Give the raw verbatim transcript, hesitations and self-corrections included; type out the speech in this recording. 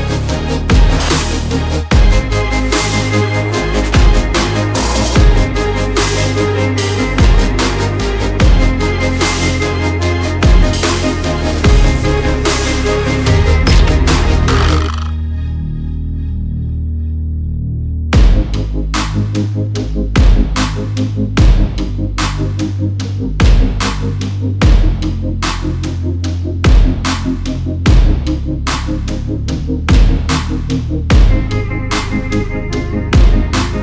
(no speech)